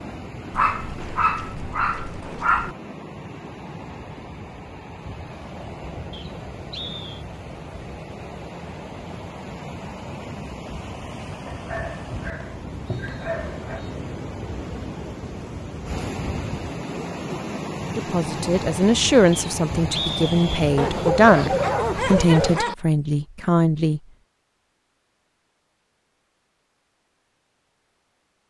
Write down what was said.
Deposited as an assurance of something to be given, paid, or done. Contented, friendly, kindly.